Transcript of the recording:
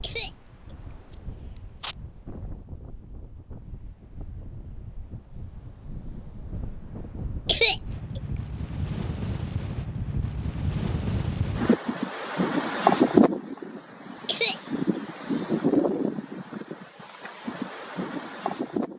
(no speech)